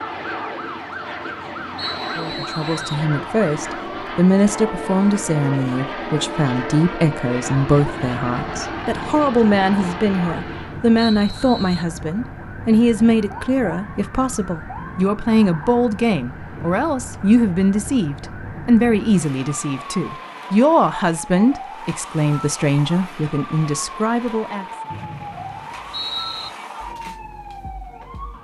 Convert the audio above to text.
The troubles to him at first, the minister performed a ceremony which found deep echoes in both their hearts. That horrible man has been here, the man I thought my husband, and he has made it clearer, if possible. You're playing a bold game, or else you have been deceived, and very easily deceived too. Your husband, exclaimed the stranger with an indescribable accent.